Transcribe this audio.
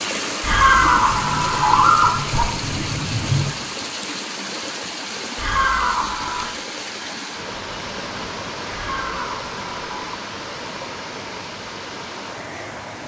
(no speech)